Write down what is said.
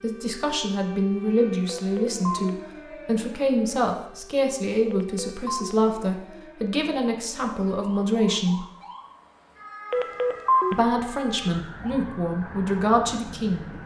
The discussion had been religiously listened to, and Fouquet himself, scarcely able to suppress his laughter, had given an example of moderation. A bad Frenchman, lukewarm with regard to the king,